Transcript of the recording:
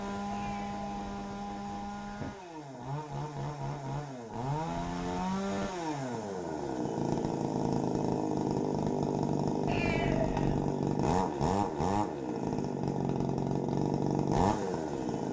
(no speech)